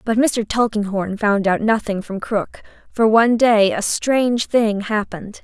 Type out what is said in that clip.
But Mr. Tulkinghorn found out nothing from Krook, for one day a strange thing happened.